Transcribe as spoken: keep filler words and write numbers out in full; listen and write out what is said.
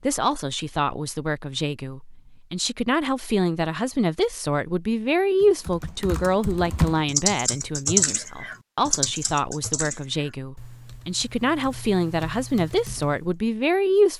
This also she thought was the work of Jegu, and she could not help feeling that a husband of this sort would be very useful to a girl who liked to lie in bed and to amuse herself. Also she thought was the work of Jegu, and she could not help feeling that a husband of this sort would be very useful